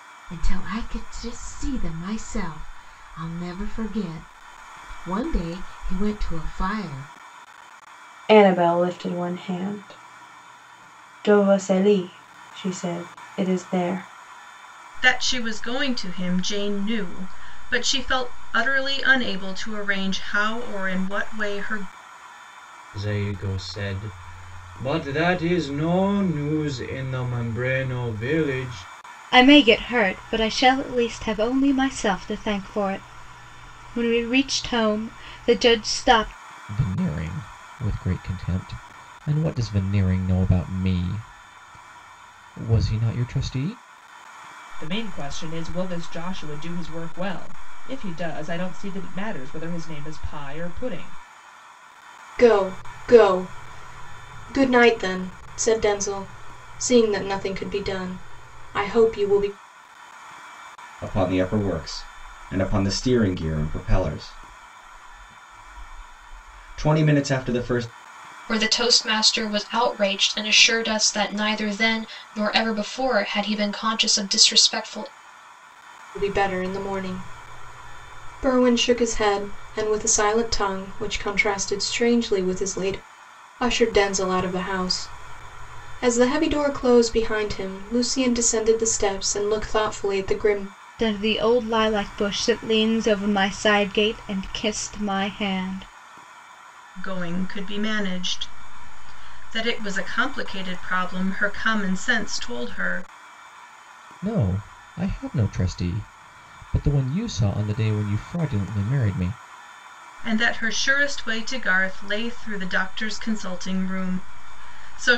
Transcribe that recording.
until I could just see them myself. I'll never forget. One day he went to a fire. Annabelle lifted one hand. Dovaseli, she said. It is there. That she was going to him Jane knew, but she felt utterly unable to arrange how or in what way her... Zayigo said, but that is no news in the Mambreno village. I may get hurt, but I shall at least have only myself to thank for it. When we reached home, the judge stopped. Veneering, with great contempt. And what does Veneering know about me? Was he not your trustee? The main question is, will this Joshua do his work well? If he does, I don't see that it matters whether his name is Pie or Pudding. Go, go. Good night, then, said Denzil, seeing that nothing could be done. I hope you will be... Upon the upper works, and upon the steering gear and propellers. 20 minutes after the first... Where the toastmaster was outraged and assured us that neither then nor ever before had he been conscious of disrespectful... Will be better in the morning. Berwin shook his head, and with a silent tongue, which contrasted strangely with his late, ushered Denzil out of the house. As the heavy door closed behind him, Lucien descended the steps and looked thoughtfully at the grim under the old lilac bush that leans over my side gate and kissed my hand. Going could be managed. That it was a complicated problem, her common sense told her. No, I have no trustee, but the one you saw on the day when you fraudulently married me. And that her surest way to Garth lay through the doctor's consulting room.